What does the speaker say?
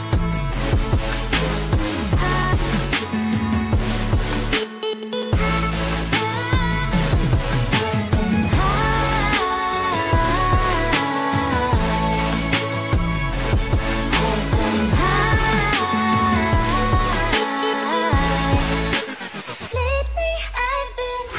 (no speech)